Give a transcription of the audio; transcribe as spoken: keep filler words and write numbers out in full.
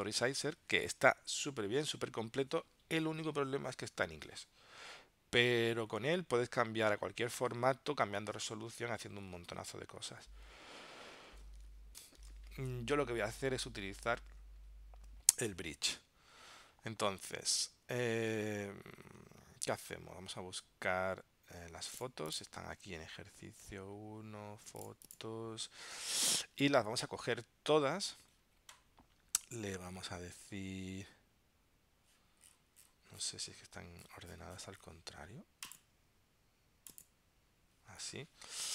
Resizer, que está súper bien, súper completo. El único problema es que está en inglés. Pero con él puedes cambiar a cualquier formato, cambiando resolución, haciendo un montonazo de cosas. Yo lo que voy a hacer es utilizar el bridge. Entonces, eh, ¿qué hacemos? Vamos a buscar eh, las fotos. Están aquí en ejercicio uno, fotos. Y las vamos a coger todas. Le vamos a decir... No sé si es que están ordenadas al contrario. Así.